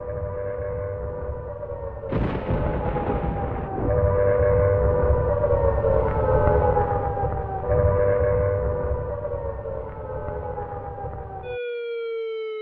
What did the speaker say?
(no speech)